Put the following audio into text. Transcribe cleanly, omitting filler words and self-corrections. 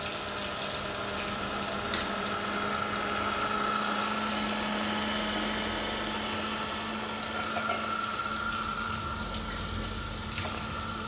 (no speech)